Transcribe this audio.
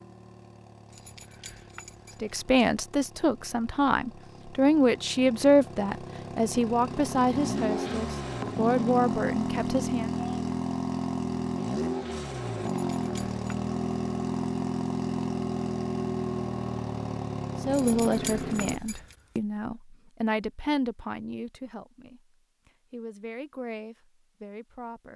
To expand, this took some time, during which she observed that, as he walked beside his hostess, Lord Warburton kept his hand. So little at her command, you know, and I depend upon you to help me. He was very grave, very proper.